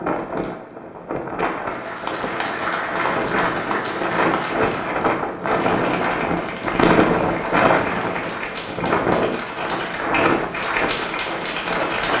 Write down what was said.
(no speech)